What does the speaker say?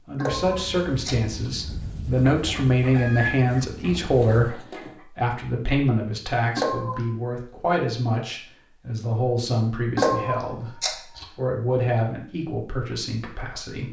Under such circumstances, the notes remaining in the hands of each holder after the payment of his tax would be worth quite as much as the whole sum previously held, for it would have an equal purchasing capacity.